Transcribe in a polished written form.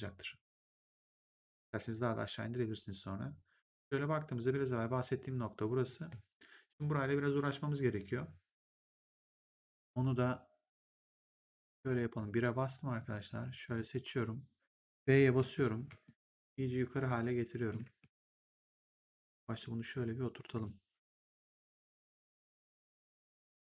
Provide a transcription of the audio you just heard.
olacaktır. Siz daha da aşağı indirebilirsiniz sonra. Şöyle baktığımızda biraz evvel bahsettiğim nokta burası. Şimdi burayla biraz uğraşmamız gerekiyor. Onu da şöyle yapalım. 1'e bastım arkadaşlar. Şöyle seçiyorum. B'ye basıyorum. İyice yukarı hale getiriyorum. Başta bunu şöyle bir oturtalım.